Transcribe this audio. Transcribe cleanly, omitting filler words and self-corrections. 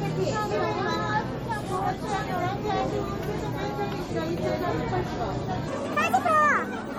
(no speech)